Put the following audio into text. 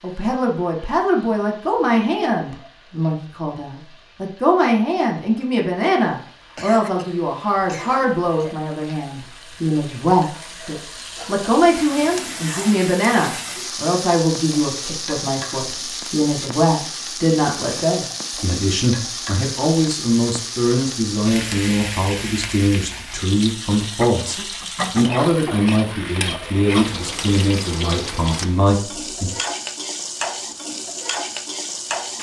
Oh, Paddler Boy, let go my hand, the monkey called out. Let go my hand and give me a banana, or else I'll give you a hard, hard blow with my other hand. The image wept. Let go my 2 hands and give me a banana, or else I will give you a kick with my foot. The image wept, did not let go. In addition, I have always a most earnest desire to know how to distinguish the true from the false, in order that I might be able clearly to discriminate the right part in life.